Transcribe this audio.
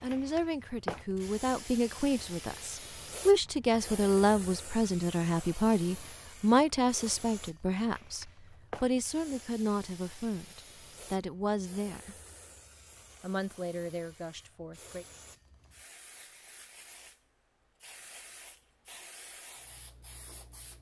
An observing critic who, without being acquainted with us, wished to guess whether love was present at our happy party, might have suspected, perhaps, but he certainly could not have affirmed that it was there. A month later, there gushed forth great...